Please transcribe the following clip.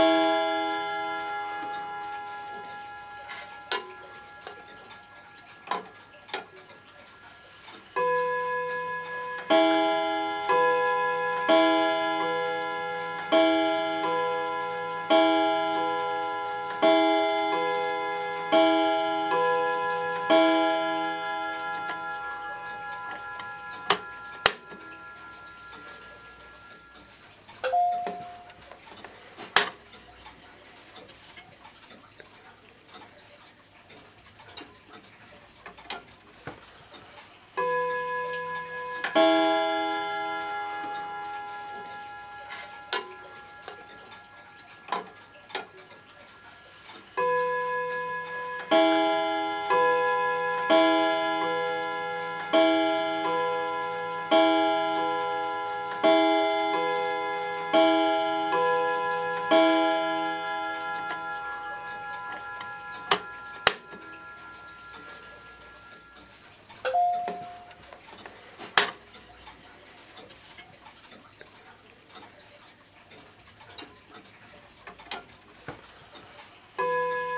(no speech)